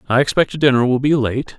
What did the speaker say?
I expect dinner will be late.